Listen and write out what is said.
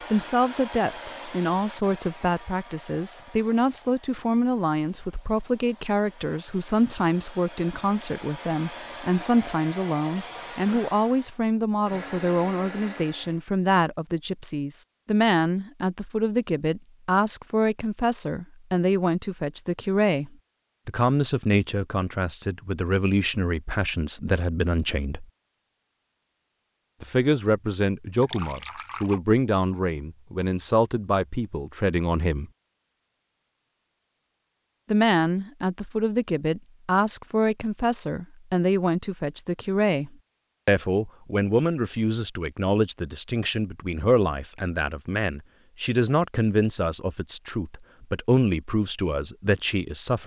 Themselves adept in all sorts of bad practices, they were not slow to form an alliance with profligate characters who sometimes worked in concert with them, and sometimes alone, and who always framed the model for their own organization from that of the gipsies. The man at the foot of the gibbet asked for a confessor, and they went to fetch the curé. The calmness of nature contrasted with the revolutionary passions that had been unchained. The figures represent Jokumar, who will bring down rain when insulted by people treading on him. The man at the foot of the gibbet asked for a confessor, and they went to fetch the curé. Therefore, when woman refuses to acknowledge the distinction between her life and that of man, she does not convince us of its truth, but only proves to us that she is suffering.